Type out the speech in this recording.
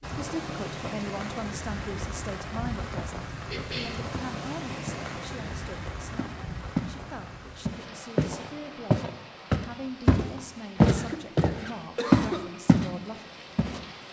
It was difficult for anyone to understand Lucy's state of mind at present, yet it can only be said that she understood herself. She felt that she had received a severe blow in having been thus made the subject of remark with reference to Lord Lufton.